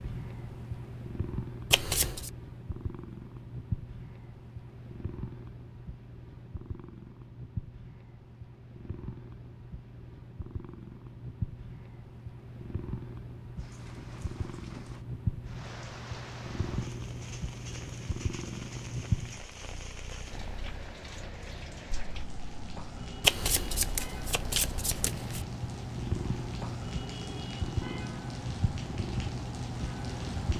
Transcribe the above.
(no speech)